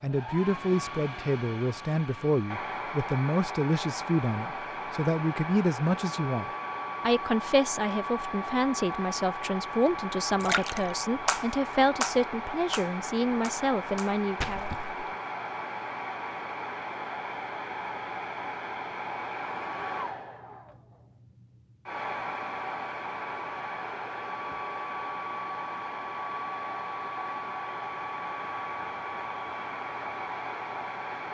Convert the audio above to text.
and a beautifully spread table will stand before you with the most delicious food on it, so that you can eat as much as you want. I confess I have often fancied myself transformed into some other person, and have felt a certain pleasure in seeing myself in my new character.